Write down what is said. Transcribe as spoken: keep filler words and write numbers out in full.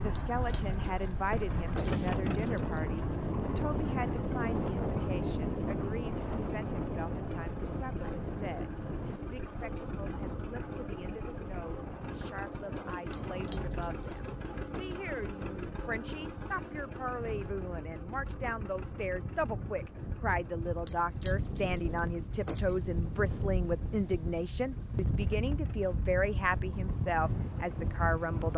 The skeleton had invited him to another dinner party, but Toby had declined the invitation, agreeing to present himself in time for supper instead. His big spectacles had slipped to the end of his nose, and his sharp little eyes blazed above them. "See here, you Frenchie, stop your parley-voing and march down those stairs double quick," cried the little doctor, standing on his tiptoes and bristling with indignation. He was beginning to feel very happy himself as the car rumbled